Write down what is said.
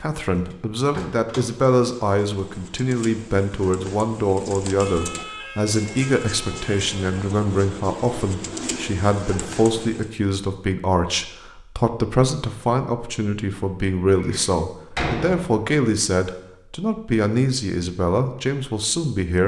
Catherine, observing that Isabella's eyes were continually bent towards one door or the other, as in eager expectation, and remembering how often she had been falsely accused of being arch, thought the present a fine opportunity for being really so, and therefore gaily said, "Do not be uneasy, Isabella, James will soon be here."